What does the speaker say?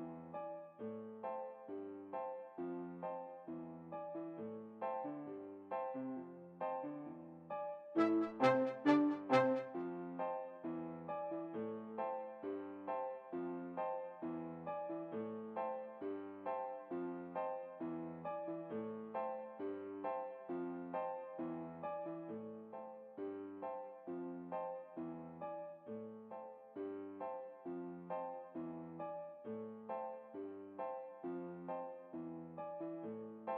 (no speech)